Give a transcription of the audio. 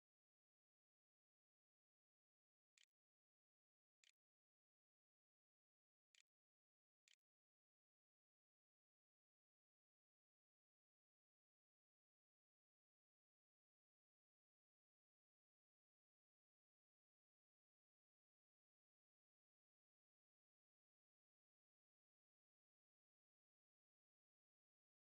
(no speech)